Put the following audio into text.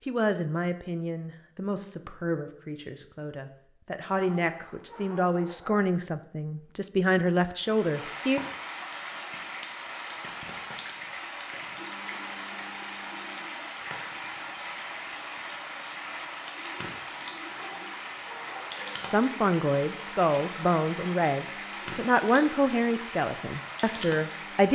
She was, in my opinion, the most superb of creatures, Clodagh. That haughty neck, which seemed always scorning something, just behind her left shoulder. Some fungoids, skulls, bones, and rags, but not one coherent skeleton. After